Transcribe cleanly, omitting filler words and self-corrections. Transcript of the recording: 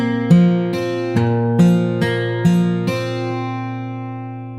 (no speech)